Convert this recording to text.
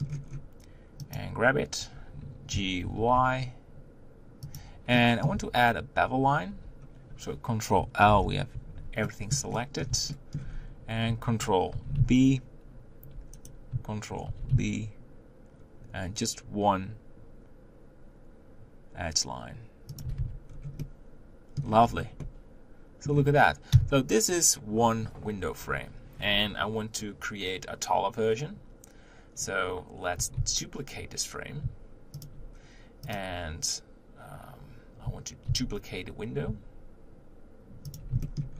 and grab it, GY, and I want to add a bevel line. So Control L, we have everything selected, and Control B, and just one edge line. Lovely. So look at that. So this is one window frame, and I want to create a taller version. So let's duplicate this frame, and I want to duplicate a window.